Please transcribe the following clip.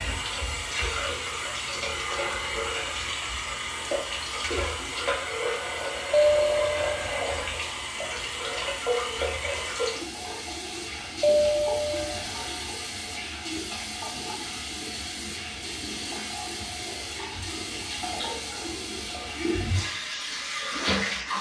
(no speech)